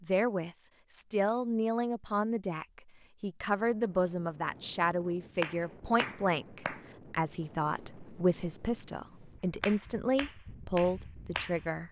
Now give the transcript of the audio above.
Therewith, still kneeling upon the deck, he covered the bosom of that shadowy figure point blank, as he thought, with his pistol, and instantly pulled the trigger.